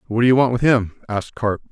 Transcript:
"What do you want with him?" asked Carp.